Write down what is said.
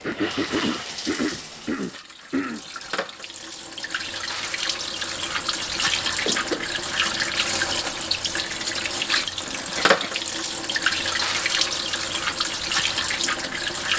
(no speech)